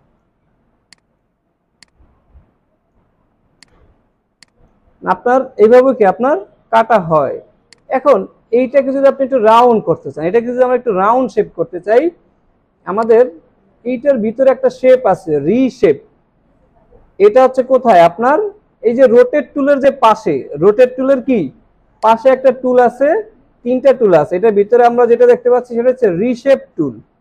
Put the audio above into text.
আপনার এইভাবে কি আপনার কাটা হয়। এখন এইটাকে যদি আপনি একটু রাউন্ড করতে চান, এটাকে যদি আমরা একটু রাউন্ড শেপ করতে চাই, আমাদের এইটার ভিতরে একটা শেপ আছে রিশেপ। এটা হচ্ছে কোথায় আপনার এই যে রোটেট টুলের যে পাশে, রোটেট টুলের কি পাশে একটা টুল আছে, তিনটা টুল আছে, এটার ভিতরে আমরা যেটা দেখতে পাচ্ছি সেটা হচ্ছে রিশেপ টুল।